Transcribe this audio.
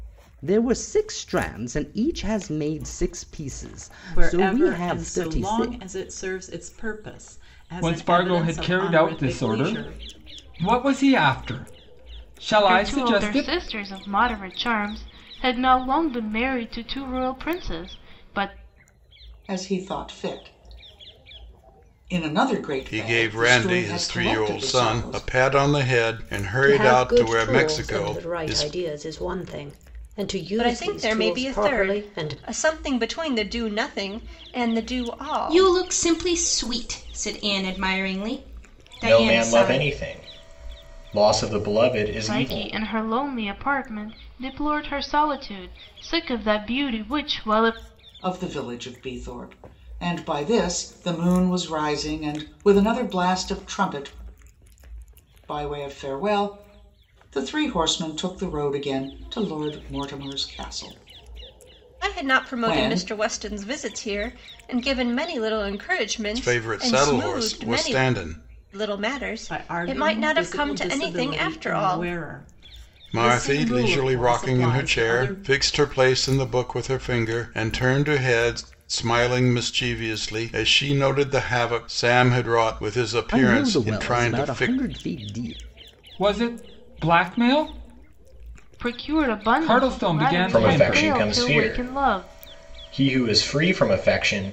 There were 6 strands, and each has made 6 pieces. So we have 36. So long as it serves its purpose. When Spargo had carried out this order, what was he after? Shall I suggest it? 2 older sisters of moderate charms had now long been married to 2 royal princes, but as he thought fit. In another great he gave Randy, his 3-year-old son, a pat on the head and hurried out to where Mexico ideas is one thing, and to use. But I think there may be a third, something between the do nothing and the do all. You look simply sweet, said Anne admiringly. No man love anything. Loss of the beloved is evil. Psyche, in her lonely apartment, deplored her solitude, sick of that beauty which, while of the village of Beethorpe. And by this the moon was rising, and with another blast of trumpet, by way of farewell, the 3 horsemen took the road again to Lord Mortimer's castle. I had not promoted Mr. Weston's visits here, and given many little encouragements, his favorite saddle horse was standing. Little matters. It might not have come to anything after all. Marthy, leisurely rocking in her chair, fixed her place in the book with her finger, and turned her head, smiling mischievously as she noted the havoc Sam had wrought with his appearance in trying to fix. Was it blackmail? Procured abundance. Cardlestone began from affection comes fear. He who is free from affection